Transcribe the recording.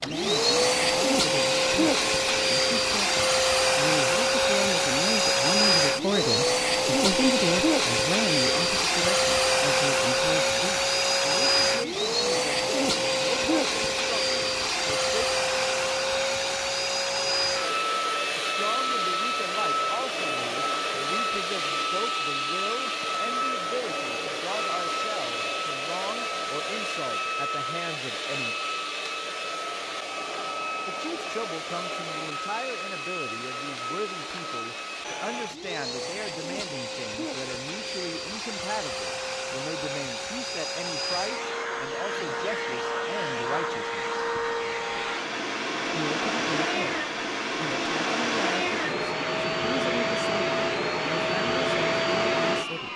At the hands of any. The chief trouble comes from the entire inability of these worthy people to understand that they are demanding things that are mutually incompatible when they demand peace at any price and also justice and righteousness.